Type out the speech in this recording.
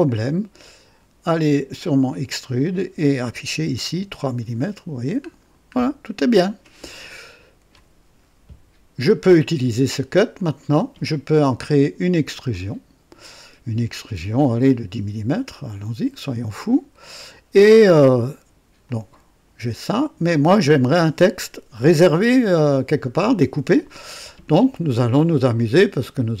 problème. Allez sur mon extrude et afficher ici 3 mm, vous voyez. Voilà, tout est bien. Je peux utiliser ce cut maintenant, je peux en créer une extrusion. Une extrusion, allez, de 10 mm, allons-y, soyons fous. Et donc, j'ai ça, mais moi j'aimerais un texte réservé quelque part, découpé. Donc nous allons nous amuser parce que nous